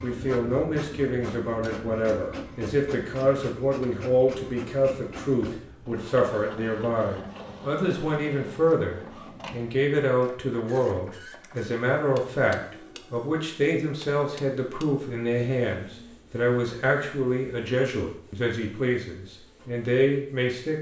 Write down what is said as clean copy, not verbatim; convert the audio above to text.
We feel no misgivings about it whatever, as if the cause of what we hold to be Catholic truth would suffer thereby. Others went even further, and gave it out to the world as a matter of fact, of which they themselves had the proof in their hands, that I was actually a Jesuit, as he pleases, and they may stick